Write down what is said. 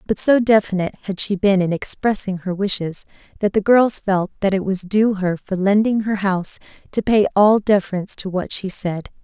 but so definite had she been in expressing her wishes that the girls felt that it was due her for lending her house to pay all deference to what she said.